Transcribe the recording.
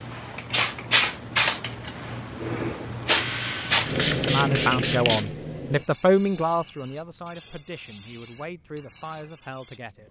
The man is bound to go on, and if the foaming glass were on the other side of perdition, he would wade through the fires of hell to get it.